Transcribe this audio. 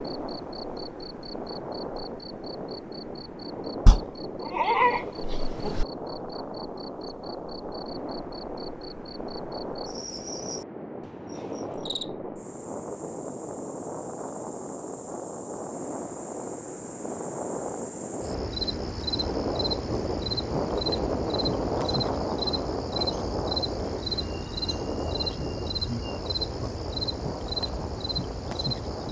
(no speech)